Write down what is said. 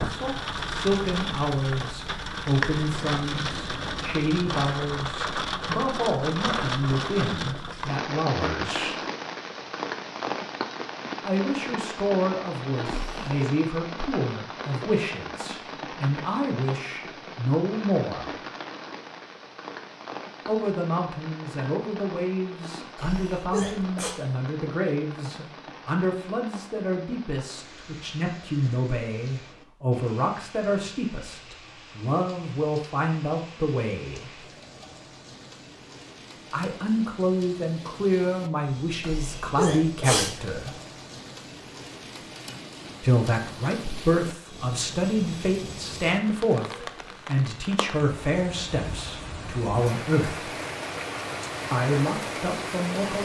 Silken hours, open suns, shady bowers, above all, nothing within that lowers. I wish her score of worth may leave her poor of wishes, and I wish no more. Over the mountains and over the waves, under the fountains and under the graves, under floods that are deepest, which Neptune obey, over rocks that are steepest, love will find out the way. I unclothe and clear my wishes' cloudy character, till that ripe birth of studied fate stand forth, and teach her fair steps to our earth. I locked up the mortal